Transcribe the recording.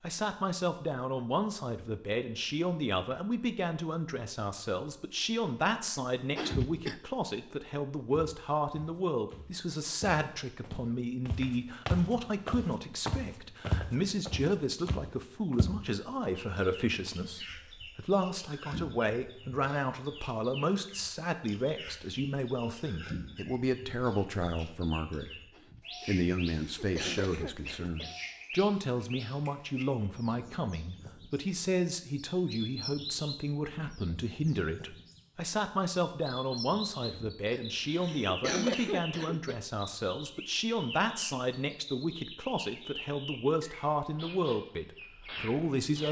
I sat myself down on one side of the bed and she on the other, and we began to undress ourselves, but she on that side next the wicked closet that held the worst heart in the world. This was a sad trick upon me indeed, and what I could not expect. And Mrs. Jervis looked like a fool as much as I for her officiousness. At last I got away and ran out of the parlour, most sadly vexed, as you may well think. It will be a terrible trial for Margaret. And the young man's face showed his concern. John tells me how much you long for my coming, but he says he told you he hoped something would happen to hinder it. I sat myself down on one side of the bed and she on the other, and we began to undress ourselves, but she on that side next the wicked closet that held the worst heart in the world bid. For all this is